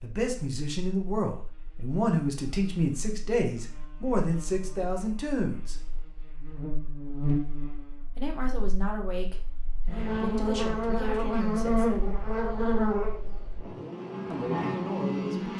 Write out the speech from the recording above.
the best musician in the world, and one who is to teach me in 6 days more than 6,000 tunes. And Aunt Martha was not awake, and I had been to the shop 3 afternoons since then.